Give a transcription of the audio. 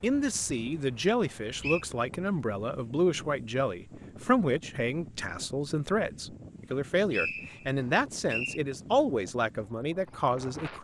In the sea, the jellyfish looks like an umbrella of bluish-white jelly, from which hang tassels and threads. Failure. And in that sense, it is always lack of money that causes a